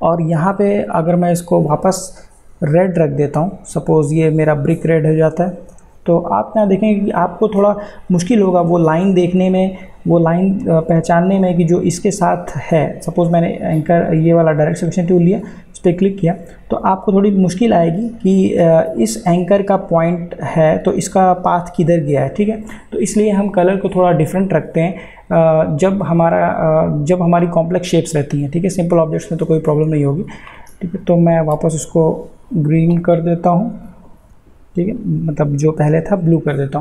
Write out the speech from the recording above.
और यहाँ पे अगर मैं इसको वापस रेड रख देता हूँ, सपोज़ ये मेरा ब्रिक रेड हो जाता है, तो आप यहाँ देखेंगे कि आपको थोड़ा मुश्किल होगा वो लाइन देखने में, वो लाइन पहचानने में कि जो इसके साथ है। सपोज़ मैंने एंकर ये वाला डायरेक्ट सिलेक्शन टूल लिया, उस पर क्लिक किया, तो आपको थोड़ी मुश्किल आएगी कि इस एंकर का पॉइंट है तो इसका पाथ किधर गया है, ठीक है। तो इसलिए हम कलर को थोड़ा डिफरेंट रखते हैं जब हमारी कॉम्प्लेक्स शेप्स रहती हैं, ठीक है। सिंपल ऑब्जेक्ट्स में तो कोई प्रॉब्लम नहीं होगी, ठीक है। तो मैं वापस उसको ग्रीन कर देता हूँ, ठीक है, मतलब जो पहले था ब्लू कर देता हूँ।